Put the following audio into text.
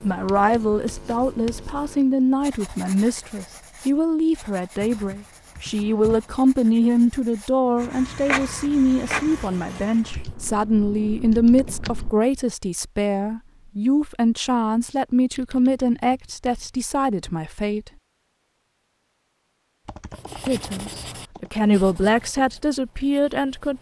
My rival is doubtless passing the night with my mistress. He will leave her at daybreak. She will accompany him to the door, and they will see me asleep on my bench. Suddenly, in the midst of greatest despair, youth and chance led me to commit an act that decided my fate. Kittens. The cannibal Blacksad disappeared and